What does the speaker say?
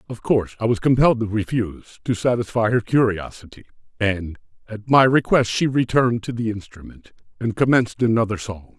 Of course, I was compelled to refuse to satisfy her curiosity, and at my request she returned to the instrument and commenced another song.